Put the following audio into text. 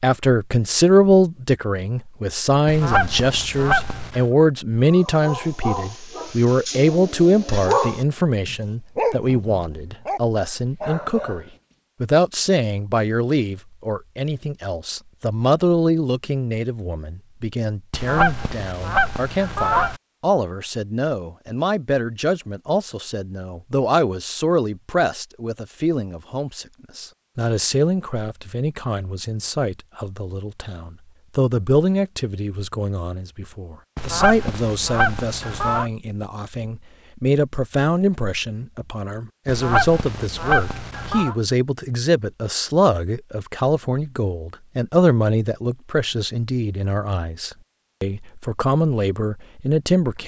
After considerable dickering, with signs and gestures and words many times repeated, we were able to impart the information that we wanted, a lesson in cookery. Without saying "by your leave" or anything else, the motherly-looking native woman began tearing down our campfire. Oliver said no, and my better judgment also said no, though I was sorely pressed with a feeling of homesickness. Not a sailing craft of any kind was in sight of the little town, though the building activity was going on as before. The sight of those 7 vessels lying in the offing made a profound impression upon our. As a result of this work, he was able to exhibit a slug of California gold and other money that looked precious indeed in our eyes, for common labor in a timber camp.